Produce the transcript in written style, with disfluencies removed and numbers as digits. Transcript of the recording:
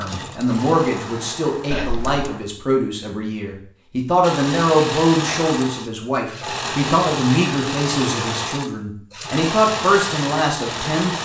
and the mortgage would still ache the life of his produce every year. He thought of the narrow, bowed shoulders of his wife. He thought of the meager faces of his children. And he thought first and last of 10